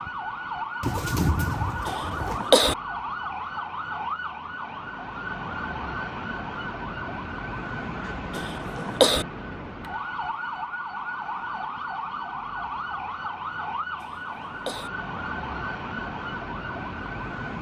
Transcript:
(no speech)